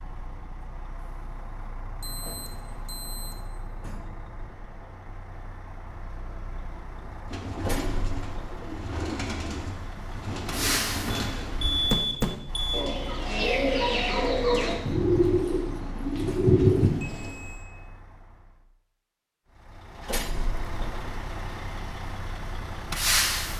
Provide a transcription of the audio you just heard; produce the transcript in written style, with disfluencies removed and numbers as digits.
(no speech)